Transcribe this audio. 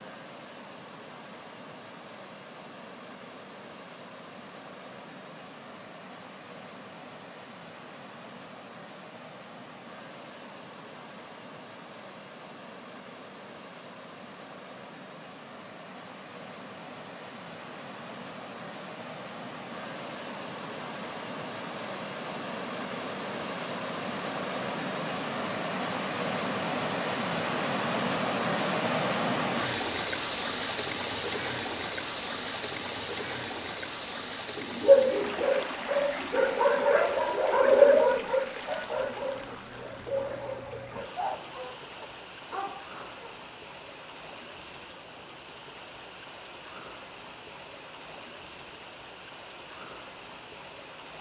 (no speech)